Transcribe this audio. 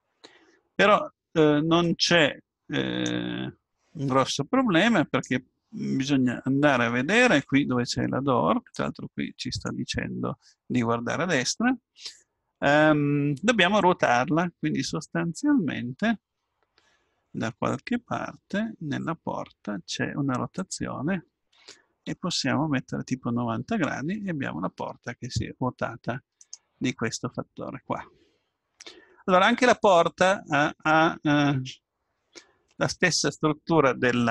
Però non c'è un grosso problema, perché bisogna andare a vedere qui dove c'è la door, tra l'altro qui ci sta dicendo di guardare a destra, dobbiamo ruotarla, quindi sostanzialmente da qualche parte nella porta c'è una rotazione e possiamo mettere tipo 90 gradi e abbiamo la porta che si è ruotata di questo fattore qua. Allora anche la porta ha la stessa struttura della